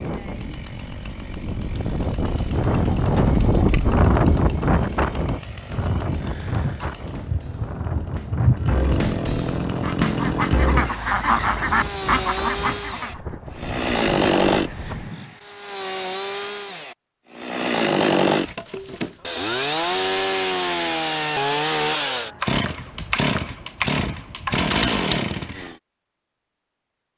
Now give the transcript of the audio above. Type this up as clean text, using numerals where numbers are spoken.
(no speech)